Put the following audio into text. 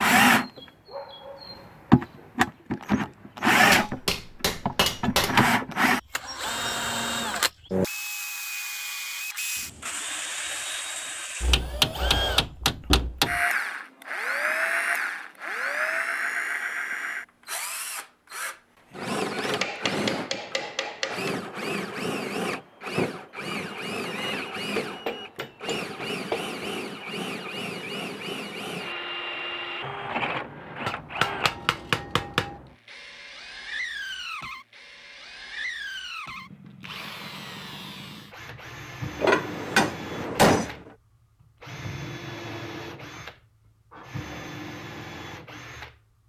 (no speech)